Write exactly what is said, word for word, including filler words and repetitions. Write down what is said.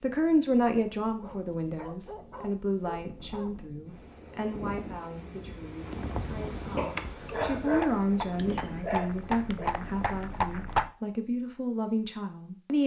The curtains were not yet drawn before the windows, and a blue light shone through, and the white boughs of the trees sprayed across. She flung her arms round his neck and looked up at him, half laughing, like a beautiful, loving child.